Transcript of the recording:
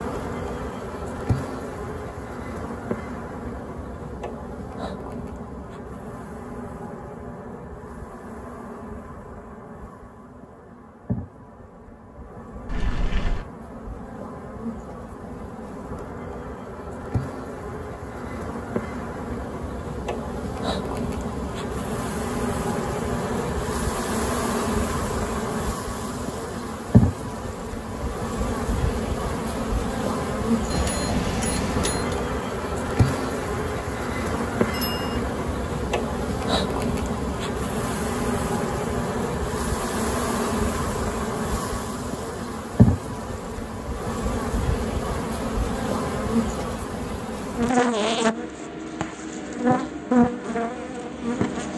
(no speech)